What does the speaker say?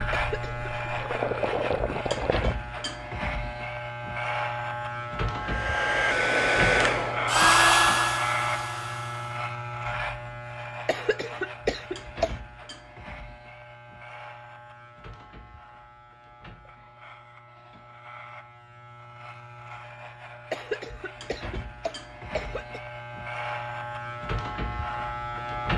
(no speech)